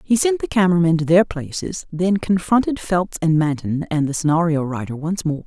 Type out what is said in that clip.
He sent the cameramen to their places, then confronted Phelps and Manton and the scenario writer once more.